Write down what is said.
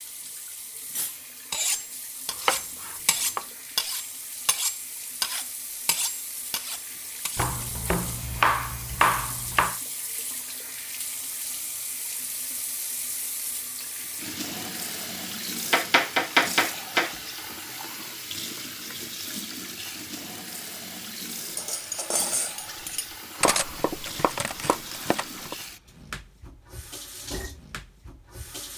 (no speech)